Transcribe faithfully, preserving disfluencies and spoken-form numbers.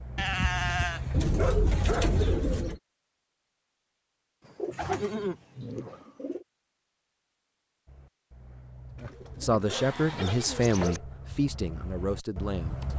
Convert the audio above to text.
saw the shepherd and his family feasting on a roasted lamb.